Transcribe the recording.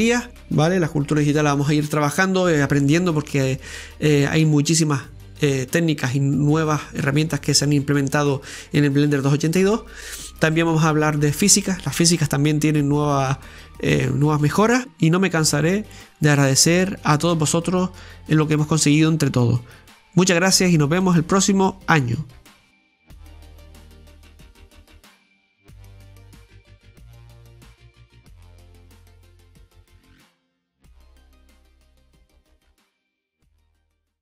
¿vale? La cultura digital la vamos a ir trabajando, aprendiendo, porque hay muchísimas técnicas y nuevas herramientas que se han implementado en el Blender 282. También vamos a hablar de física. Las físicas también tienen nuevas mejoras, y no me cansaré de agradecer a todos vosotros en lo que hemos conseguido entre todos. Muchas gracias y nos vemos el próximo año.